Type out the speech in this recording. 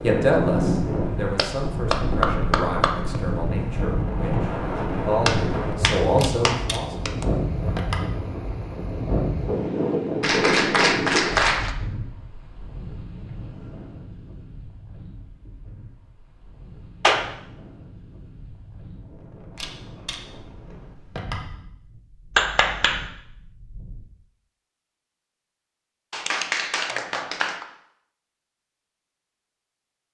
Yet doubtless, there was some first impression derived from external nature, which, although so also plausible.